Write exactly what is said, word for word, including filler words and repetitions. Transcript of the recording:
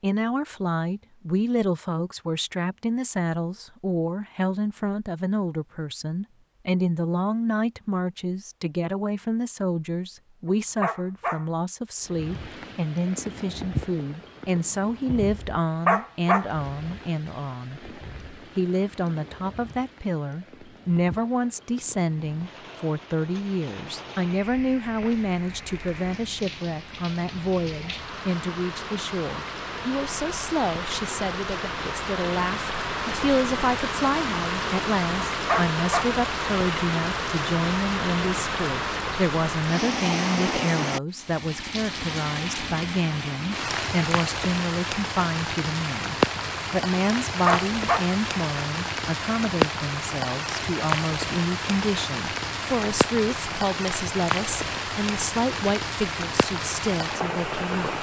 In our flight we little folks were strapped in the saddles or held in front of an older person, and in the long night marches to get away from the soldiers we suffered from loss of sleep and insufficient food. And so he lived on and on and on. He lived on the top of that pillar, never once descending, for thirty years. I never knew how we managed to prevent a shipwreck on that voyage and to reach the shore. "You are so slow," she said with a reckless little laugh. "I feel as if I could fly high." At last I mustered up courage enough to join them in this sport. There was another game with arrows that was characterized by gambling and was generally confined to the men. But man's body and mind accommodate themselves to almost any condition. "Forest Ruth," called Missus Levice, and the slight white figure stood still till they came up.